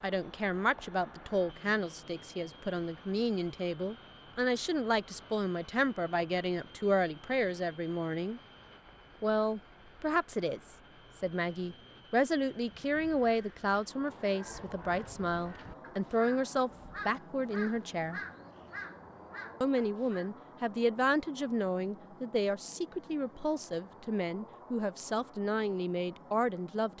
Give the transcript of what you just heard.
I don't care much about the tall candlesticks he has put on the communion table, and I shouldn't like to spoil my temper by getting up to early prayers every morning." "Well, perhaps it is," said Maggie, resolutely clearing away the clouds from her face with a bright smile, and throwing herself backward in her chair. So many women have the advantage of knowing that they are secretly repulsive to men who have self-denyingly made ardent love